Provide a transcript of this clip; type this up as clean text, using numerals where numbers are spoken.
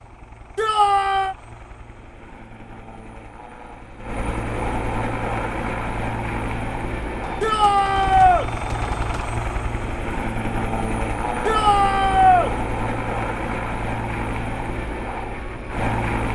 (no speech)